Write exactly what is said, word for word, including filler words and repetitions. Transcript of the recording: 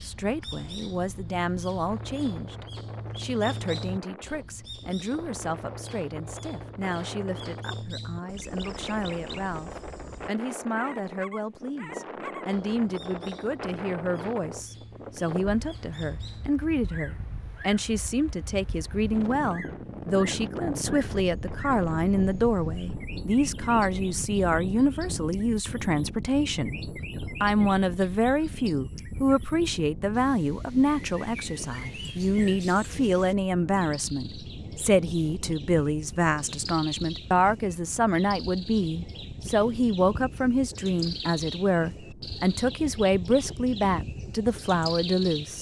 Straightway was the damsel all changed. She left her dainty tricks and drew herself up straight and stiff. Now she lifted up her eyes and looked shyly at Ralph, and he smiled at her well pleased, and deemed it would be good to hear her voice. So he went up to her and greeted her, and she seemed to take his greeting well, though she glanced swiftly at the car line in the doorway. These cars you see are universally used for transportation. I'm one of the very few who appreciate the value of natural exercise. You need not feel any embarrassment, said he to Billy's vast astonishment. Dark as the summer night would be, so he woke up from his dream, as it were, and took his way briskly back to the Flower de Luce.